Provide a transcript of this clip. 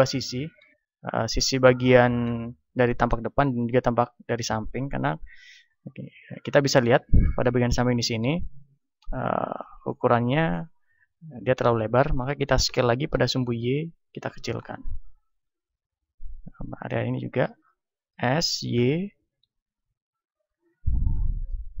sisi, sisi bagian dari tampak depan dan juga tampak dari samping, karena kita bisa lihat pada bagian samping di sini ukurannya dia terlalu lebar, maka kita scale lagi pada sumbu Y, kita kecilkan. Area ini juga S, Y.